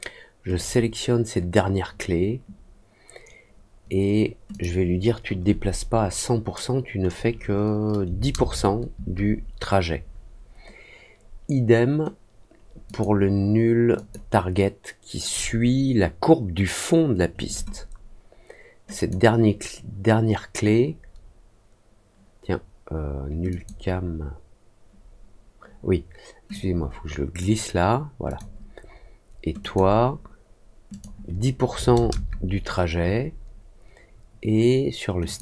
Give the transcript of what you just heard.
Je sélectionne cette dernière clé et je vais lui dire tu ne te déplaces pas à 100%, tu ne fais que 10% du trajet. Idem pour le nul target qui suit la courbe du fond de la piste. Cette dernière clé, tiens, nul cam, oui, excusez-moi, il faut que je le glisse là, voilà. Et toi, 10% du trajet, et sur le